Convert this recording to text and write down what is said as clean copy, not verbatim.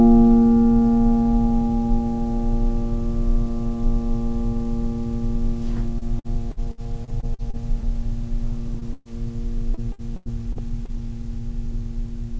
(no speech)